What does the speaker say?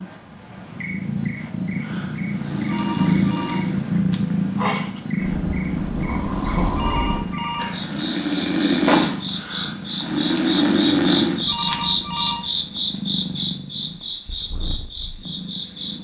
(no speech)